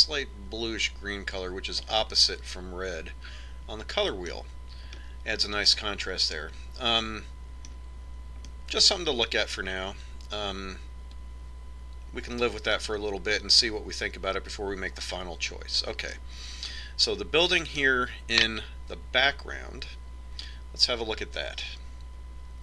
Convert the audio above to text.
slight bluish green color, which is opposite from red, on the color wheel. Adds a nice contrast there. Just something to look at for now. We can live with that for a little bit and see what we think about it before we make the final choice. Okay, so the building here in the background, let's have a look at that.